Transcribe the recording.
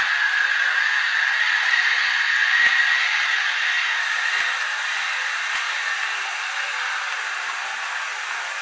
(no speech)